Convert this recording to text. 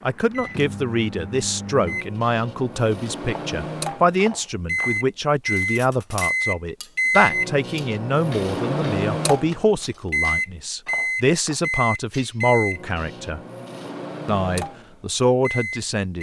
I could not give the reader this stroke in my Uncle Toby's picture by the instrument with which I drew the other parts of it, that taking in no more than the mere hobby-horsical likeness. This is a part of his moral character. The sword had descended.